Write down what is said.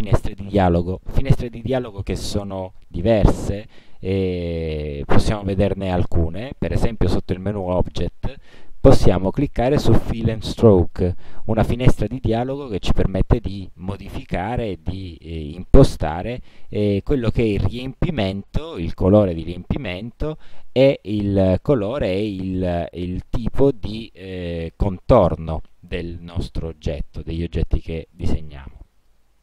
finestre di dialogo che sono diverse, e possiamo vederne alcune. Per esempio sotto il menu Object possiamo cliccare su Fill and Stroke, una finestra di dialogo che ci permette di modificare e di impostare quello che è il riempimento, il colore di riempimento e il colore e il tipo di contorno del nostro oggetto, degli oggetti che disegniamo.